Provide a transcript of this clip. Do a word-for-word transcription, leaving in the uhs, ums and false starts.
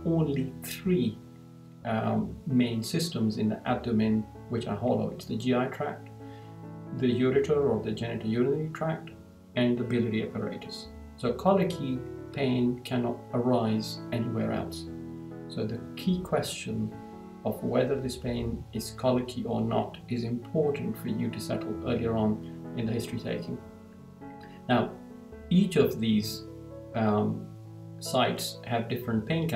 only three um, main systems in the abdomen which are hollow. It's the G I tract, the ureter or the genitourinary tract, and the biliary apparatus. So colicky pain cannot arise anywhere else. So the key question of whether this pain is colicky or not is important for you to settle earlier on in the history taking. Now, each of these um, sites have different pain